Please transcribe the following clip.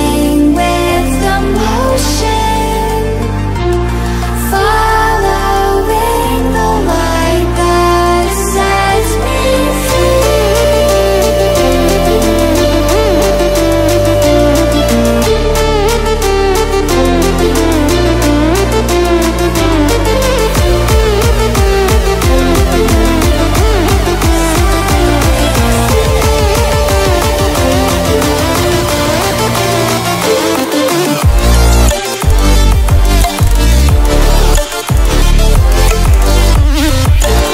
(no speech)